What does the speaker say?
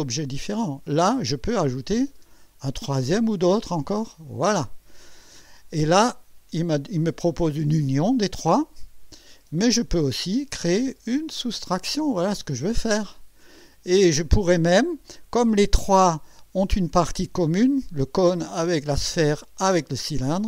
objets différents. Là, je peux ajouter un troisième ou d'autres encore. Voilà. Et là, il me propose une union des trois, mais je peux aussi créer une soustraction. Voilà ce que je vais faire. Et je pourrais même, comme les trois ont une partie commune, le cône avec la sphère avec le cylindre,